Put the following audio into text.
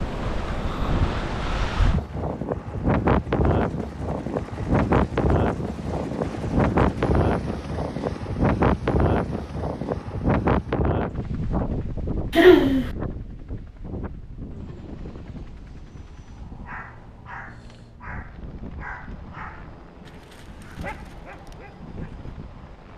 (no speech)